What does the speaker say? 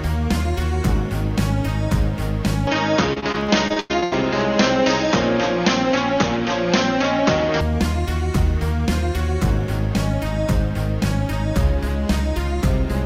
(no speech)